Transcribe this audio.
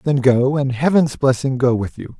Then go, and heaven's blessing go with you.